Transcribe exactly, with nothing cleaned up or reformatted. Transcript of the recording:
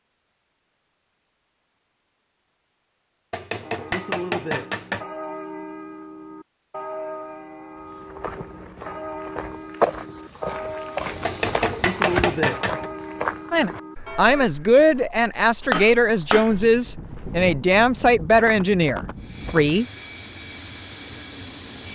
Just a little bit. Just a little bit. I'm as good an astrogator as Jones is, and a damn sight better engineer. Three.